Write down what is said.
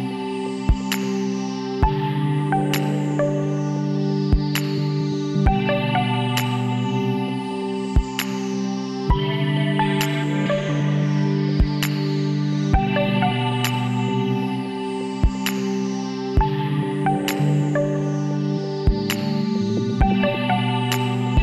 (no speech)